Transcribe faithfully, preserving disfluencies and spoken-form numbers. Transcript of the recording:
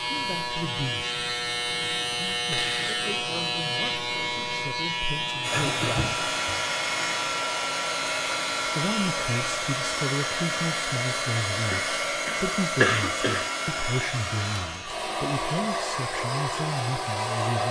That would be that they are remarkable triple pink wood light. Along the coast, we discover occasional small flows of light, but these woodlands are a portion of the island, but with one exception, we find nothing or